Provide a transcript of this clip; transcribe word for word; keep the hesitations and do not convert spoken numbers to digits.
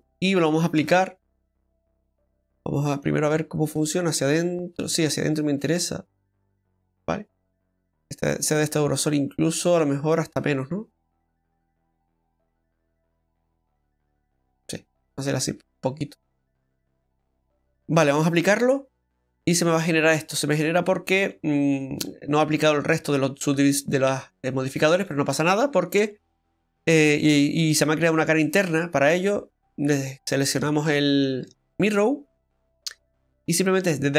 Y lo vamos a aplicar. Vamos a primero a ver cómo funciona hacia adentro. Sí, hacia adentro me interesa. Vale. Este, sea de este grosor, incluso a lo mejor hasta menos, ¿no? Sí, va a ser así, poquito. Vale, vamos a aplicarlo. Y se me va a generar esto. Se me genera porque mmm, no he aplicado el resto de los, de los de modificadores, pero no pasa nada porque... Eh, y, y se me ha creado una cara interna. Para ello, seleccionamos el mirror. Y simplemente desde